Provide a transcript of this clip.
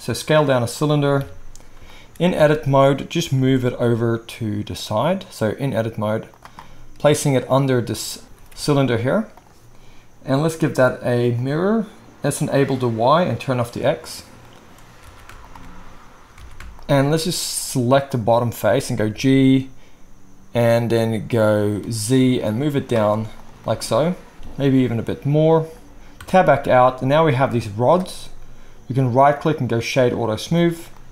So scale down a cylinder. In edit mode, just move it over to the side. So in edit mode, placing it under this cylinder here. And let's give that a mirror. Let's enable the Y and turn off the X. And let's just select the bottom face and go G, and then go Z and move it down like so. Maybe even a bit more. Tab back out, and now we have these rods. You can right click and go Shade Auto Smooth.